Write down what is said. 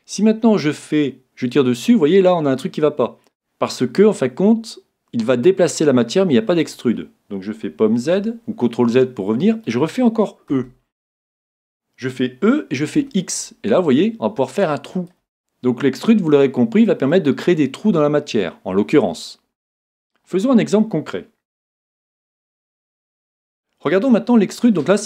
Si maintenant je tire dessus, vous voyez là on a un truc qui ne va pas. Parce que, en fin de compte, il va déplacer la matière, mais il n'y a pas d'extrude. Donc je fais pomme Z, ou CTRL Z pour revenir, et je refais encore E. Je fais E et je fais X. Et là, vous voyez, on va pouvoir faire un trou. Donc l'extrude, vous l'aurez compris, va permettre de créer des trous dans la matière, en l'occurrence. Faisons un exemple concret. Regardons maintenant l'extrude. Donc là,